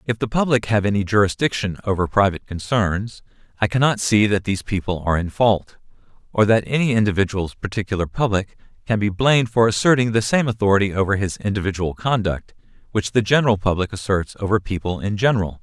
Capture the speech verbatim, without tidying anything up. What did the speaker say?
If the public have any jurisdiction over private concerns, I cannot see that these people are in fault, or that any individual's particular public can be blamed for asserting the same authority over his individual conduct, which the general public asserts over people in general.